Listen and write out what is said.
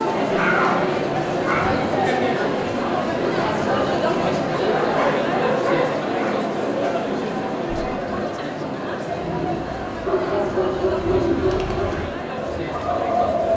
(no speech)